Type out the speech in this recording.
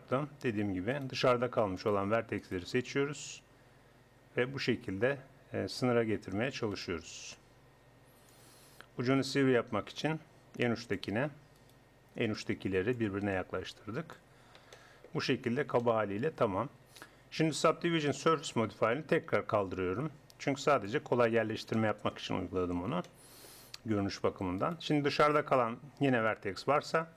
Dediğim gibi dışarıda kalmış olan vertexleri seçiyoruz ve bu şekilde sınıra getirmeye çalışıyoruz. Ucunu sivri yapmak için en uçtakileri birbirine yaklaştırdık. Bu şekilde kaba haliyle tamam. Şimdi Subdivision Surface Modifier'ini tekrar kaldırıyorum. Çünkü sadece kolay yerleştirme yapmak için uyguladım onu. Görünüş bakımından. Şimdi dışarıda kalan yine vertex varsa